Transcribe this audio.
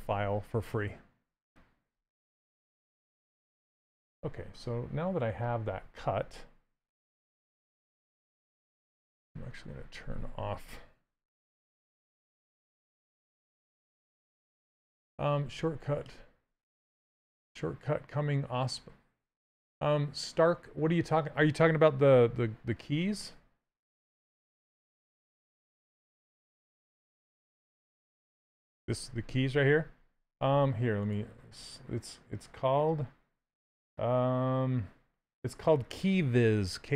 file for free. Okay, so now that I have that cut, I'm actually going to turn off shortcut coming awesome. Stark, what are you talking? Are you talking about the keys? The keys right here. Here, let me. It's called KeyViz.